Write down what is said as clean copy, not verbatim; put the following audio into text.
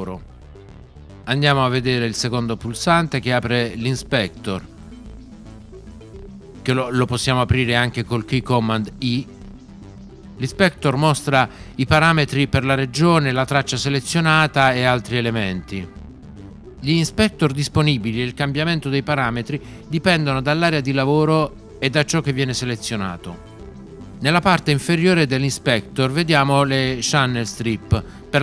Andiamo a vedere il secondo pulsante che apre l'inspector, che lo possiamo aprire anche col key command I. L'inspector mostra i parametri per la regione, la traccia selezionata e altri elementi. Gli inspector disponibili e il cambiamento dei parametri dipendono dall'area di lavoro e da ciò che viene selezionato. Nella parte inferiore dell'inspector vediamo le channel strip per